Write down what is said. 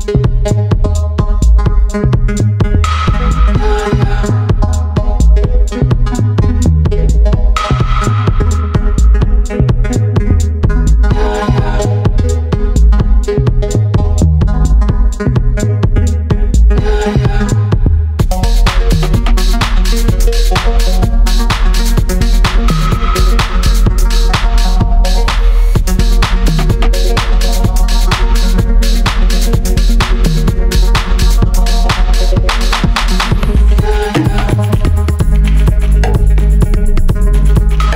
(no speech)